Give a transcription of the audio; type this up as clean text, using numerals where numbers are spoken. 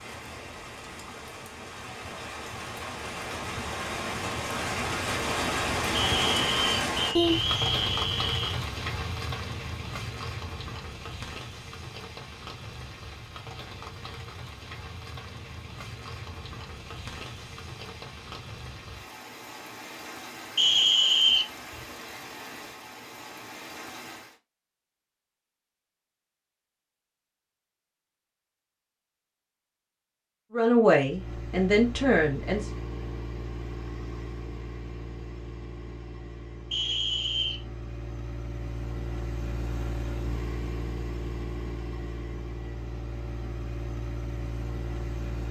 Run away and then turn and